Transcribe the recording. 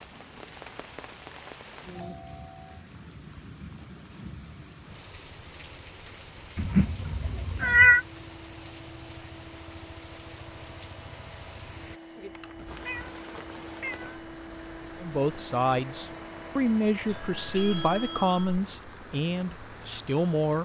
Both sides, free measure pursued by the commons, and still more